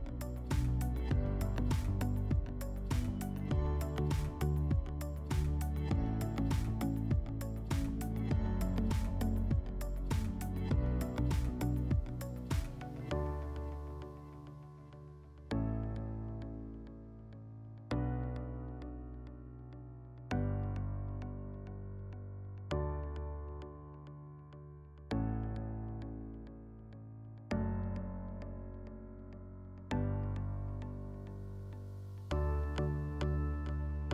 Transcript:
(no speech)